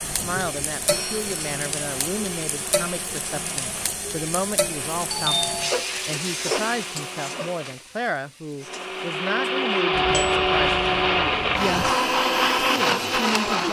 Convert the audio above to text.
smiled in that peculiar manner with an illuminated comic perception. For the moment he was all falcon, and he surprised himself more than Clara, who was not in the mood to get surprised. Yes.